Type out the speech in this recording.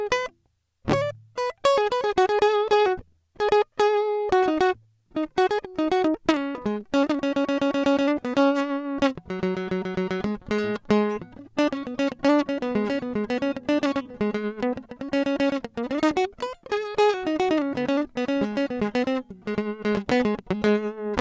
(no speech)